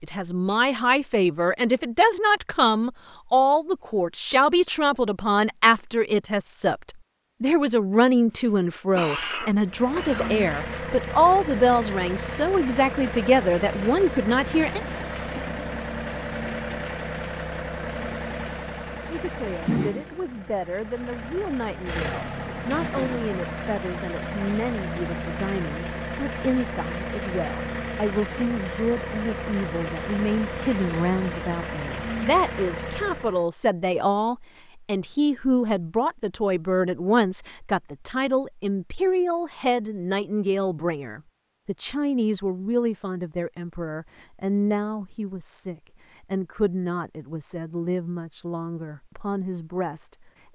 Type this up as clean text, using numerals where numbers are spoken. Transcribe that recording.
It has my high favor, and if it does not come, all the court shall be trampled upon after it has supped." There was a running to and fro, and a draught of air, but all the bells rang so exactly together that one could not hear any. He declared that it was better than the real nightingale, not only in its feathers and its many beautiful diamonds, but inside as well. "I will sing of good and of evil that remain hidden round about me." "That is capital," said they all, and he who had brought the toy bird at once got the title Imperial Head Nightingale Bringer. The Chinese were really fond of their emperor, and now he was sick, and could not, it was said, live much longer. Upon his breast